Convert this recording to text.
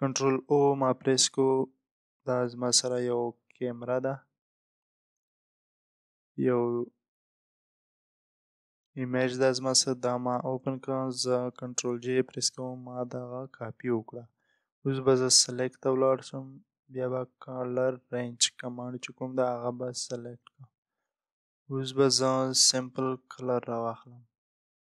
کنټرول او ما پریس کو. دا زما سره یو کیمره ده، یو ایمیج ده زما سره، دا ما اوپن کړم. زه کنټرول جی پریس کوم، ما دغه کاپي وکړه. اوس به زه سلیکټ ته ولاړ شم، بیا به کلر رینج کمانډ چې کوم ده هغه به سلیکټ کړم. اوس به زه سمپل کلر راواخلم.